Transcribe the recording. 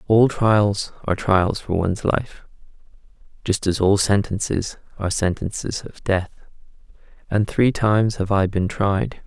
All trials are trials for one's life, just as all sentences are sentences of death. And 3 times have I been tried,